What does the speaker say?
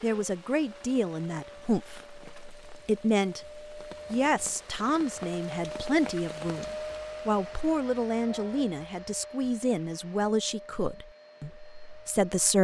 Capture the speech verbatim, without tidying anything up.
There was a great deal in that humph. It meant, yes, Tom's name had plenty of room, while poor little Angelina had to squeeze in as well as she could, said the servant.